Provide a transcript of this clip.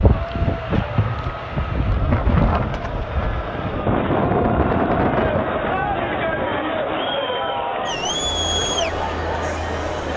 (no speech)